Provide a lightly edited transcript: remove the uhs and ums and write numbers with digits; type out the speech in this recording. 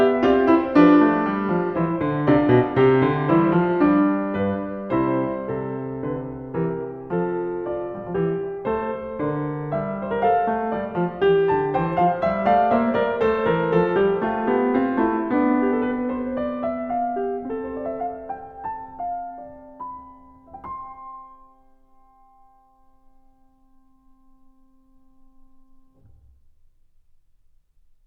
(no speech)